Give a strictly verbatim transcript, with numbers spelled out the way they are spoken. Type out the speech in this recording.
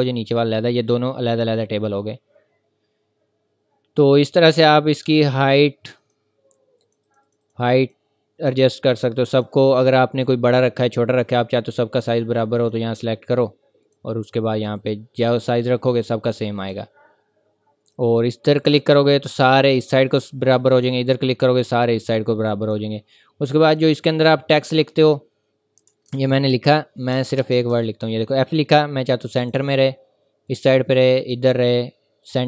जो नीचे वाला अलग, ये दोनों अलग अलग टेबल हो गए। तो इस तरह से आप इसकी हाइट हाइट एडजस्ट कर सकते हो सबको। अगर आपने कोई बड़ा रखा है छोटा रखा है, आप चाहते हो सबका साइज़ बराबर हो, तो यहाँ सेलेक्ट करो और उसके बाद यहाँ पे जो साइज़ रखोगे सबका सेम आएगा। और इस तरह क्लिक करोगे तो सारे इस साइड को बराबर हो जाएंगे, इधर क्लिक करोगे सारे इस साइड को बराबर हो जाएंगे। उसके बाद जो इसके अंदर आप टेक्स्ट लिखते हो, ये मैंने लिखा, मैं सिर्फ एक वर्ड लिखता हूँ। ये देखो एफ लिखा, मैं चाहता हूँ सेंटर में रहे, इस साइड पे रहे, इधर रहे,